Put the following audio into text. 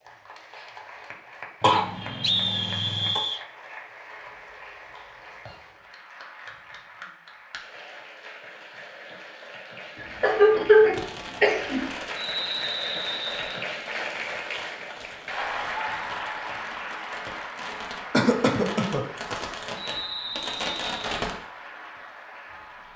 (no speech)